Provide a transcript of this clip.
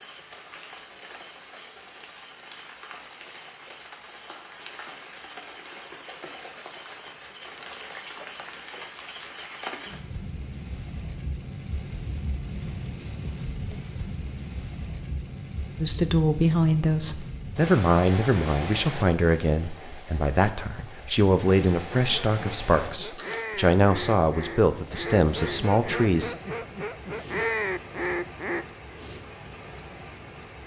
Close the door behind us. Never mind, we shall find her again, and by that time she will have laid in a fresh stock of sparks, which I now saw was built of the stems of small trees.